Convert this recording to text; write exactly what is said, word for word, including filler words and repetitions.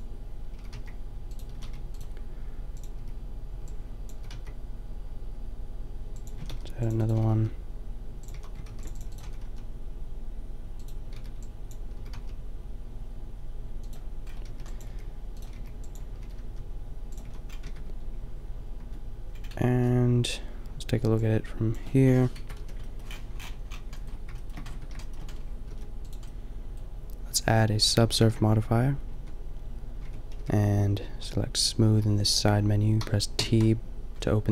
Let's add another one. And let's take a look at it from here. Let's add a subsurf modifier and select smooth in this side menu. Press T to open